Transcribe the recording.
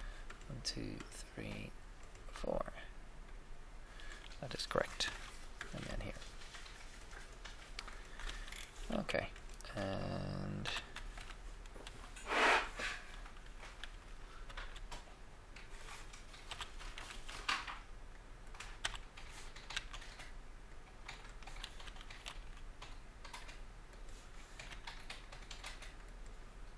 1, 2, 3, 4. That is correct. And then here. Okay. And